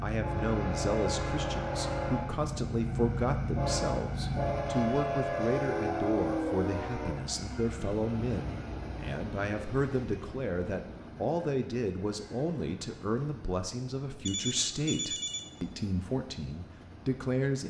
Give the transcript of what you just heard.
I have known zealous Christians who constantly forgot themselves to work with greater ardor for the happiness of their fellow men, and I have heard them declare that all they did was only to earn the blessings of a future state. 1814 declares